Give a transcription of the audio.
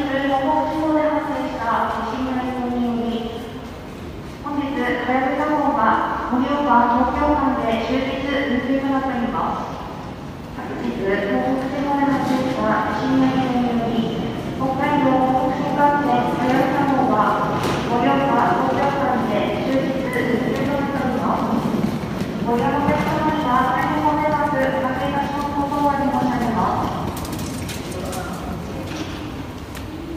(no speech)